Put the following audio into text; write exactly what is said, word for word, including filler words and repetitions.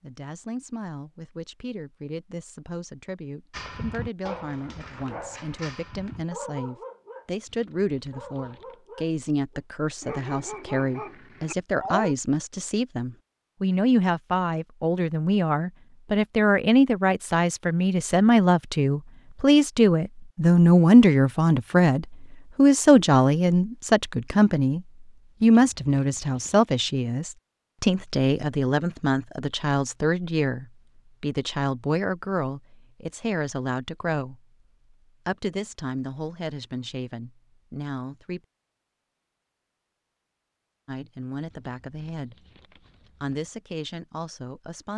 The dazzling smile with which Peter greeted this supposed tribute converted Bill Harmon at once into a victim and a slave. They stood rooted to the floor, gazing at the curse of the House of Carey, as if their eyes must deceive them. "We know you have five, older than we are, but if there are any the right size for me to send my love to, please do it." "Though no wonder you're fond of Fred, who is so jolly and such good company. You must have noticed how selfish she is." Tenth day of the eleventh month of the child's third year. Be the child boy or girl, its hair is allowed to grow. Up to this time the whole head has been shaven. Now three and one at the back of the head. On this occasion also a sponsor